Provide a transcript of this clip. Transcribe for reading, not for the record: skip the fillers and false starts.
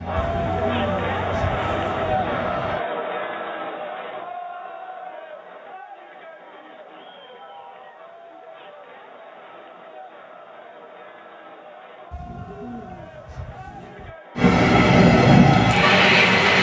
(no speech)